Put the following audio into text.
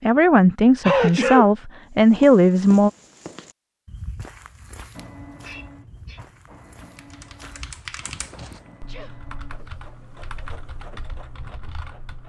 Everyone thinks of himself, and he lives more.